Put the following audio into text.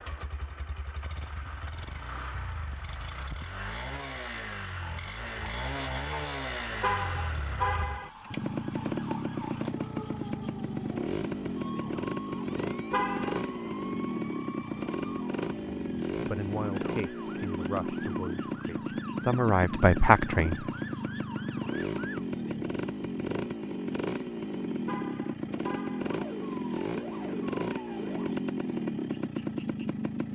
But in wild haste came the rush towards the creek. Some arrived by pack train.